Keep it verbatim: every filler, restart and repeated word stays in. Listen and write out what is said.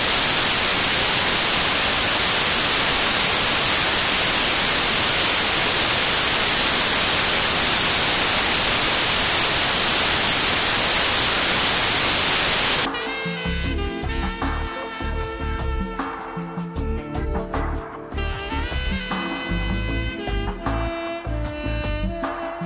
(no speech)